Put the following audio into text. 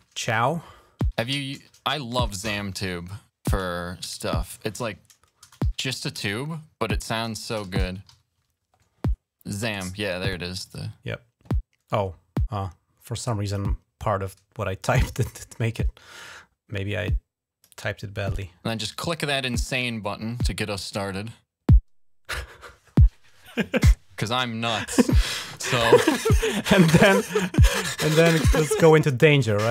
Chow? I love Zamtube for stuff. It's like just a tube, but it sounds so good. Zam, yeah, there it is. Yep. Oh, for some reason, part of what I typed didn't make it. Maybe I typed it badly. And then just click that insane button to get us started. Because I'm nuts. So and then let's go into danger, right?